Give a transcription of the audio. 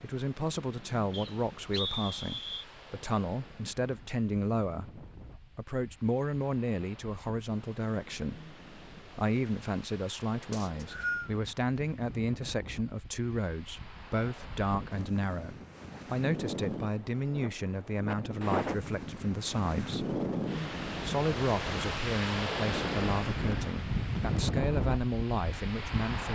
It was impossible to tell what rocks we were passing. The tunnel, instead of tending lower, approached more and more nearly to a horizontal direction. I even fancied a slight rise. We were standing at the intersection of two roads, both dark and narrow. I noticed it by a diminution of the amount of light reflected from the sides. Solid rock was appearing in the place of the lava coating. That scale of animal life in which man